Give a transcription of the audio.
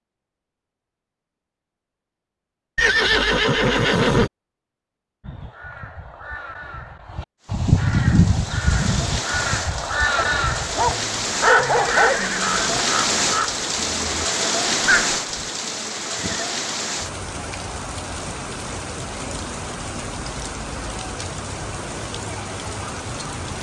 (no speech)